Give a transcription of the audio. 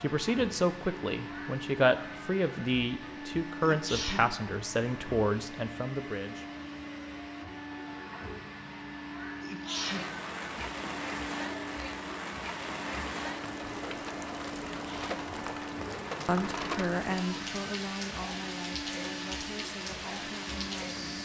She proceeded so quickly, when she got free of the two currents of passengers setting towards and from the bridge, her and for a while all my life, and I love her so that I can't imagine.